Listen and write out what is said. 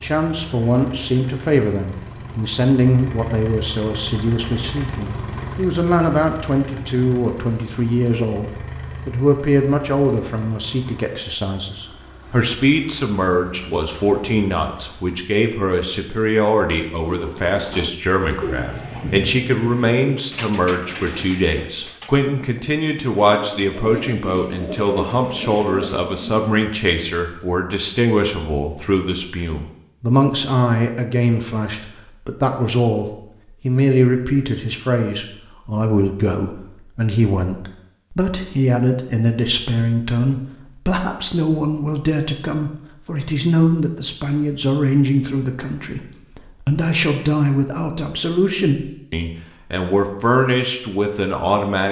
Chance for once seemed to favour them in sending what they were so assiduously seeking. He was a man about 22 or 23 years old, but who appeared much older from ascetic exercises. Her speed submerged was 14 knots, which gave her a superiority over the fastest German craft, and she could remain submerged for 2 days. Quentin continued to watch the approaching boat until the humped shoulders of a submarine chaser were distinguishable through the spume. The monk's eye again flashed, but that was all. He merely repeated his phrase, "I will go," and he went. "But," he added in a despairing tone, "perhaps no one will dare to come, for it is known that the Spaniards are ranging through the country, and I shall die without absolution." And were furnished with an automatic